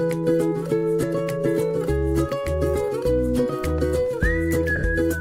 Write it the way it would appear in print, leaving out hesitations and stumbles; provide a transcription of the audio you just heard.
(no speech)